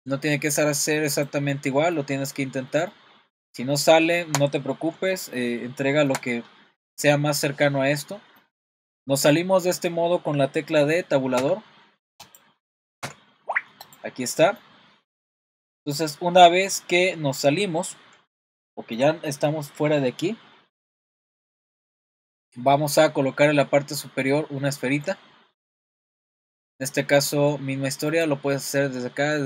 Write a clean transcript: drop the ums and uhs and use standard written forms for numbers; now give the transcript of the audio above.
No tiene que ser exactamente igual, lo tienes que intentar. Si no sale, no te preocupes, entrega lo que sea más cercano a esto. Nos salimos de este modo con la tecla D, tabulador. Aquí está. Entonces, una vez que nos salimos, o que ya estamos fuera de aquí, vamos a colocar en la parte superior una esferita. En este caso, misma historia, lo puedes hacer desde acá.